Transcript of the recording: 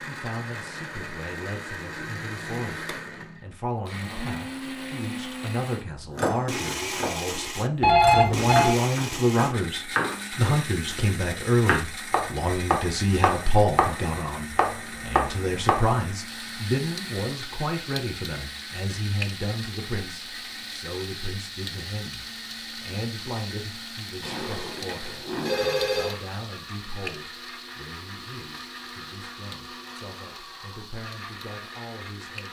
he found that a secret way led from it into the forest, and following the path, he reached another castle larger and more splendid than the one belonging to the robbers. The hunters came back early, longing to see how Paul had got on, and to their surprise, dinner was quite ready for them. As he had done to the prince, so the prince did to him, and blinded, he was thrust forth, and fell down a deep hole, where he is to this day, self up, and preparing to guard all his head